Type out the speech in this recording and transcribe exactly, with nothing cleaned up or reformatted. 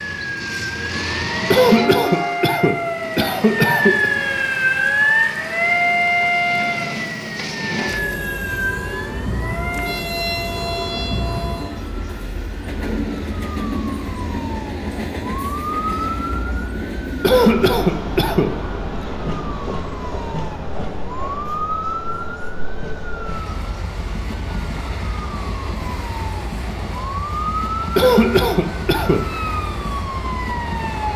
(no speech)